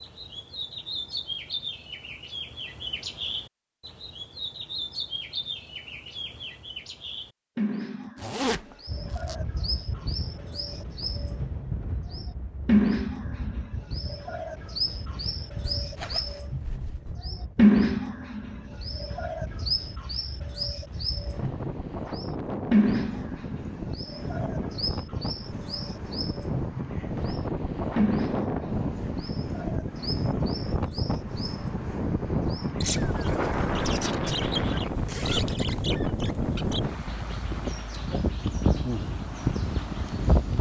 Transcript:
(no speech)